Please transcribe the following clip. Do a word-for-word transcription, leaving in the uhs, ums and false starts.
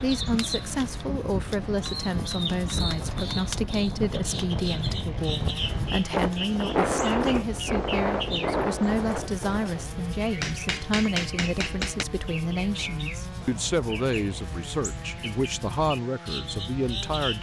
These unsuccessful or frivolous attempts on both sides prognosticated a speedy end to the war, and Henry, notwithstanding his superior force, was no less desirous than James of terminating the differences between the nations. Several days of research in which the Han records of the entire